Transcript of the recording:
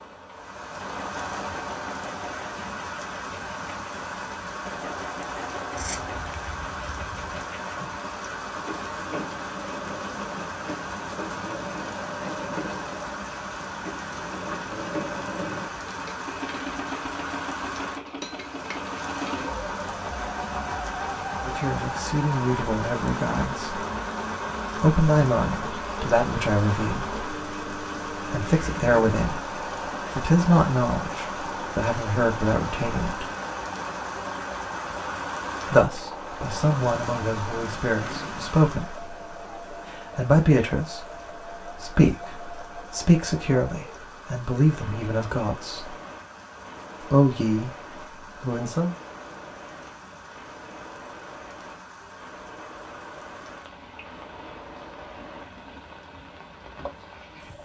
Which are exceeding readable in every guise. Open thy mind to that which I reveal, and fix it there within, for 'tis not knowledge, but having heard without retaining it. Thus by some one among those holy spirits spoken, and by Beatrice, speak securely, and believe them even as gods. O ye who in some